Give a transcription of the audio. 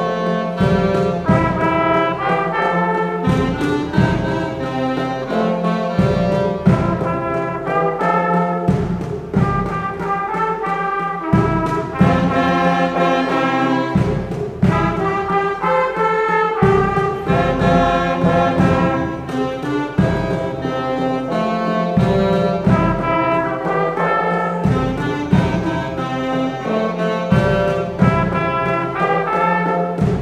(no speech)